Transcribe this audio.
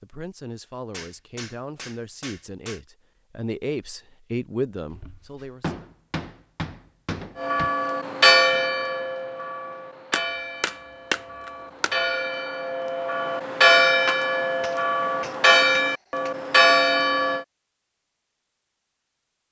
The prince and his followers came down from their seats and ate, and the apes ate with them till they were